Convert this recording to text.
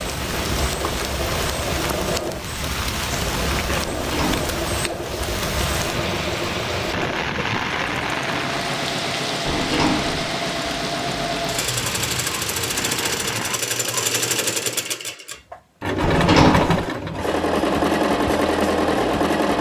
(no speech)